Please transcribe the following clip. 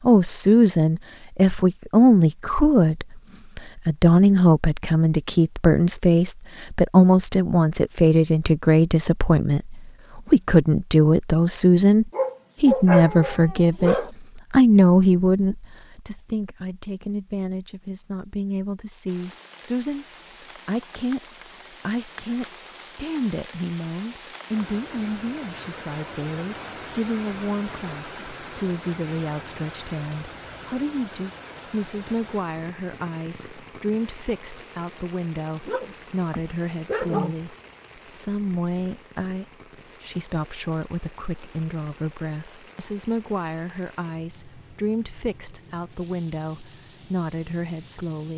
Oh, Susan, if we only could!" A dawning hope had come into Keith Burton's face, but almost at once it faded into gray disappointment. "We couldn't do it, though, Susan. He'd never forgive it. I know he wouldn't. To think I'd taken advantage of his not being able to see. Susan, I can't stand it," he moaned. "Indeed, I'm here," she cried gaily, giving a warm clasp to his eagerly outstretched hand. "How do you do?" Mrs. McGuire, her eyes dreamed fixed out the window, nodded her head slowly. "Some way She stopped short with a quick indraw of her breath. Mrs. McGuire, her eyes dreamed fixed out the window, nodded her head slowly.